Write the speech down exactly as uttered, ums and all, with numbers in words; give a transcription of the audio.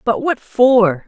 But what for?